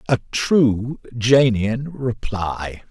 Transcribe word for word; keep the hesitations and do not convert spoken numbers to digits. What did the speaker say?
a true Janian reply.